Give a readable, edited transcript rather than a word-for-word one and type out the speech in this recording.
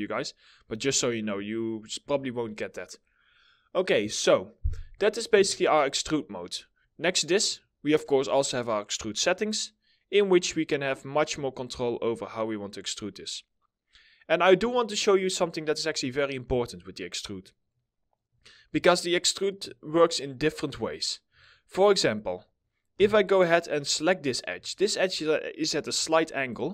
you guys. But just so you know, you probably won't get that. Okay, so that is basically our extrude mode. Next to this, we of course also have our extrude settings, in which we can have much more control over how we want to extrude this. And I do want to show you something that is actually very important with the extrude. Because the extrude works in different ways. For example, if I go ahead and select this edge is at a slight angle.